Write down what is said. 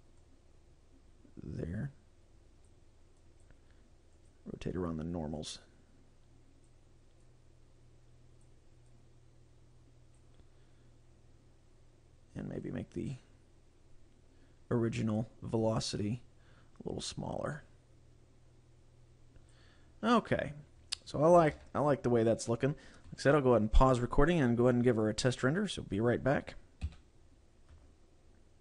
there. Rotate around the normals. And maybe make the original velocity a little smaller. Okay, so I like the way that's looking. Like I said, I'll go ahead and pause recording and go ahead and give her a test render, so be right back.